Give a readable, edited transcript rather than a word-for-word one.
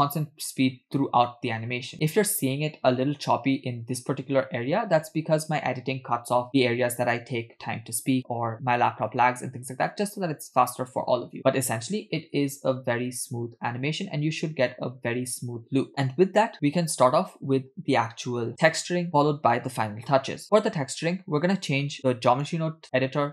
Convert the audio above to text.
constant speed throughout the animation. If you're seeing it a little choppy in this particular area, that's because my editing cuts off the areas that I take time to speak or my laptop lags and things like that, just so that it's faster for all of you. But essentially, it is a very smooth animation and you should get a very smooth loop. And with that, we can start off with the actual texturing followed by the final touches. For the texturing, we're going to change the Geometry Node editor